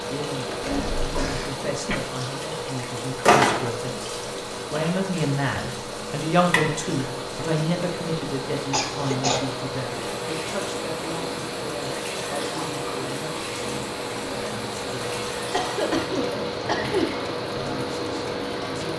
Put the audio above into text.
confess that I have repeatedly consequences. When I am only a man, and a young boy too, but I never committed a deadly crime as you today. It touched their blood